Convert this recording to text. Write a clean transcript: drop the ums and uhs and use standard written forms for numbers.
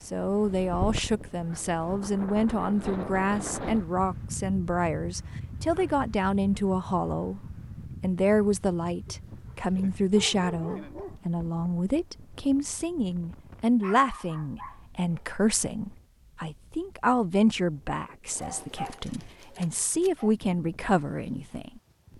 So they all shook themselves and went on through grass and rocks and briars till they got down into a hollow, and there was the light coming through the shadow, and along with it came singing and laughing and cursing. "I think I'll venture back," says the captain, "and see if we can recover anything."